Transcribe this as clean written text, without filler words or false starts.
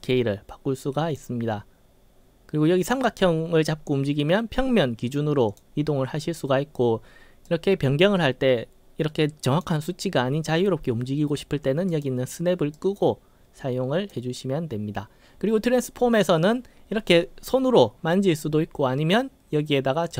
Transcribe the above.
K를 바꿀 수가 있습니다. 그리고 여기 삼각형을 잡고 움직이면 평면 기준으로 이동을 하실 수가 있고, 이렇게 변경을 할 때 이렇게 정확한 수치가 아닌 자유롭게 움직이고 싶을 때는 여기 있는 스냅을 끄고 사용을 해주시면 됩니다. 그리고 트랜스폼에서는 이렇게 손으로 만질 수도 있고, 아니면 여기에다가